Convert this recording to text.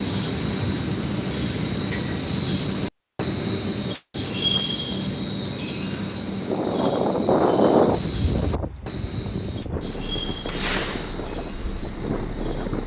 (no speech)